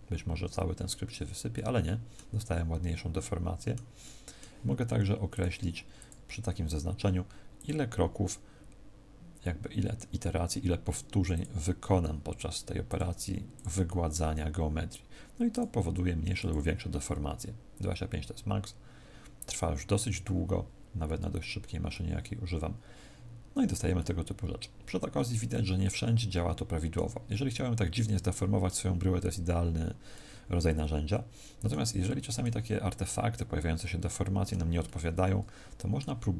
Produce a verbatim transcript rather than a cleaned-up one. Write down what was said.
Być może cały ten skrypt się wysypie, ale nie. Dostałem ładniejszą deformację. Mogę także określić przy takim zaznaczeniu, ile kroków, jakby ile iteracji, ile powtórzeń wykonam podczas tej operacji wygładzania geometrii. No i to powoduje mniejsze lub większe deformacje. dwadzieścia pięć to jest maks. Trwa już dosyć długo, nawet na dość szybkiej maszynie, jakiej używam. No i dostajemy tego typu rzeczy. Przy tak okazji widać, że nie wszędzie działa to prawidłowo. Jeżeli chciałem tak dziwnie zdeformować swoją bryłę, to jest idealny rodzaj narzędzia. Natomiast jeżeli czasami takie artefakty pojawiające się deformacje nam nie odpowiadają, to można próbować